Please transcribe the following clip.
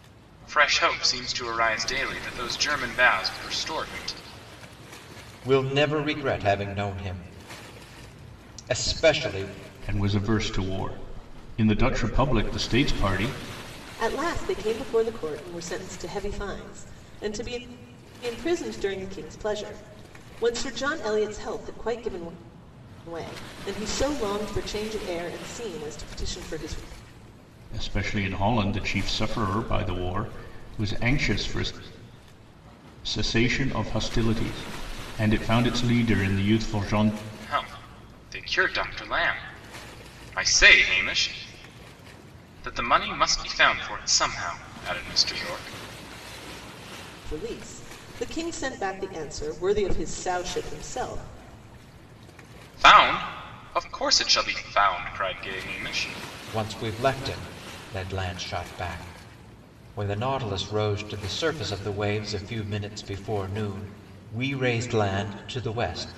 Fresh hope seems to arise daily that those German vows have restored me to. We'll never regret having known him. Especially... and was averse to war. In the Dutch Republic, the States Party... At last they came before the court and were sentenced to heavy fines, and to be imprisoned during the king's pleasure. When Sir John Eliot's health had quite given way, and he so longed for change of air and scene as to petition for his... Especially in Holland, the chief sufferer by the war was anxious for cessation of hostilities, and it found its leader in the youthful Jean... Oh, they cured Dr. Lamb. I say, Hamish, that the money must be found for it somehow, added Mr. York. Release. The king sent back the answer, worthy of his Sowship himself. Found? Of course it shall be found, cried gay Hamish. Once we've left him, Ned Land shot back. When the Nautilus rose to the surface of the waves a few minutes before noon, we raised land to the west.